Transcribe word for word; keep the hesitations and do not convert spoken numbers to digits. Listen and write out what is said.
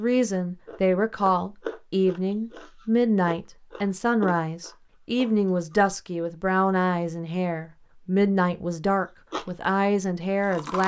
Reason they recall: evening, midnight, and sunrise. Evening was dusky with brown eyes and hair. Midnight was dark with eyes and hair as black